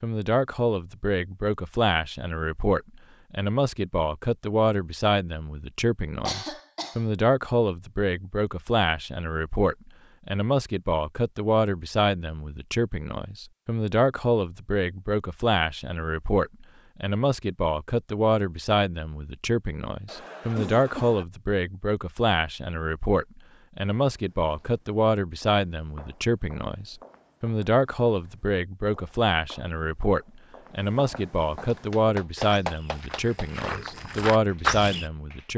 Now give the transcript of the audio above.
From the dark hull of the brig broke a flash and a report, and a musket ball cut the water beside them with a chirping noise. From the dark hull of the brig broke a flash and a report, and a musket ball cut the water beside them with a chirping noise. From the dark hull of the brig broke a flash and a report, and a musket ball cut the water beside them with a chirping noise. From the dark hull of the brig broke a flash and a report, and a musket ball cut the water beside them with a chirping noise. From the dark hull of the brig broke a flash and a report, and a musket ball cut the water beside them with a chirping noise. The water beside them with a